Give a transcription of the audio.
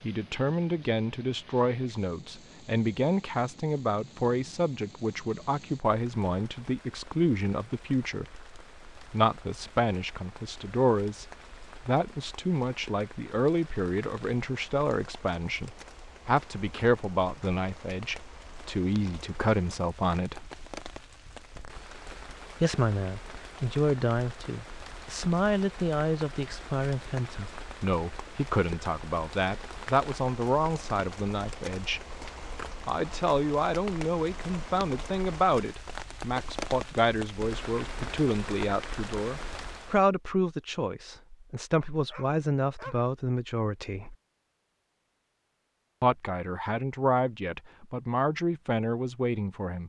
He determined again to destroy his notes, and began casting about for a subject which would occupy his mind to the exclusion of the future. Not the Spanish conquistadores. That was too much like the early period of interstellar expansion. Have to be careful about the knife edge. Too easy to cut himself on it. Yes, my man. Enjoy a dive too. Smile lit the eyes of the expiring phantom. No, he couldn't talk about that. That was on the wrong side of the knife edge. I tell you, I don't know a confounded thing about it. Max Potgeider's voice rose petulantly out the door. Crowd approved the choice, and Stumpy was wise enough to bow to the majority. Potgeider hadn't arrived yet, but Marjorie Fenner was waiting for him.